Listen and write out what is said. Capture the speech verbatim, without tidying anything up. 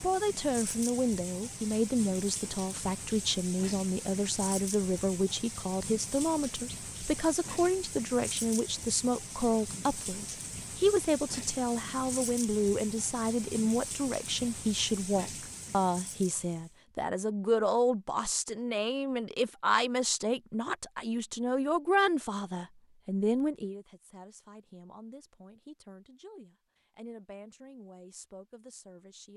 Before they turned from the window, he made them notice the tall factory chimneys on the other side of the river, which he called his thermometers, because according to the direction in which the smoke curled upwards, he was able to tell how the wind blew and decided in what direction he should walk. Ah, uh, he said, that is a good old Boston name, and if I mistake not, I used to know your grandfather. And then when Edith had satisfied him on this point, he turned to Julia, and in a bantering way spoke of the service she